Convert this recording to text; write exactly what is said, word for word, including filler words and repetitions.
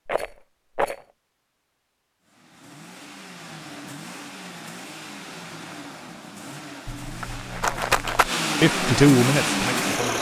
fifty-two minutes to make the